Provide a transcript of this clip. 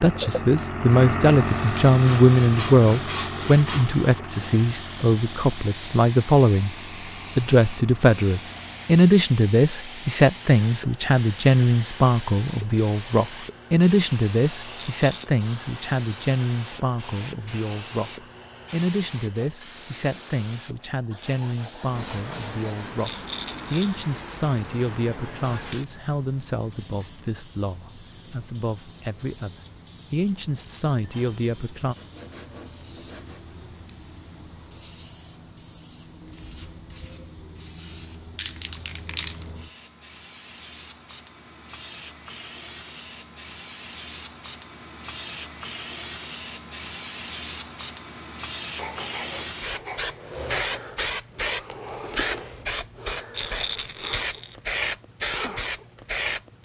Duchesses, the most delicate and charming women in the world, went into ecstasies over couplets like the following, addressed to the federate. In addition to this, he said things which had the genuine sparkle of the old rock. In addition to this, he said things which had the genuine sparkle of the old rock. In addition to this, he said things which had the genuine sparkle of the old rock. The ancient society of the upper classes held themselves above this law, as above every other. The ancient society of the upper class